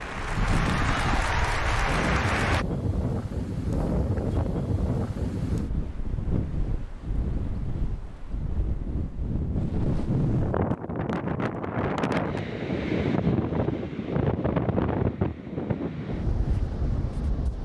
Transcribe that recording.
(no speech)